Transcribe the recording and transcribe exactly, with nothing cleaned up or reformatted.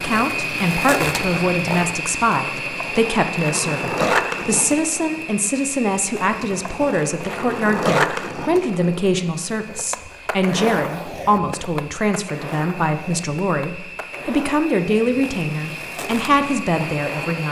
Count, and partly to avoid a domestic spy, they kept no servant. The citizen and citizeness who acted as porters at the courtyard gate rendered them occasional service, and Jared, almost wholly transferred to them by Mister Lorry, had become their daily retainer and had his bed there every night.